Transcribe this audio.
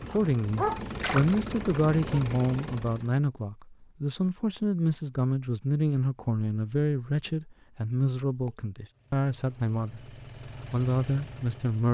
Accordingly, when Mr. Peggotty came home about 9 o'clock, this unfortunate Mrs. Gummidge was knitting in her corner in a very wretched and miserable condition. By her sat my mother. On the other, Mr.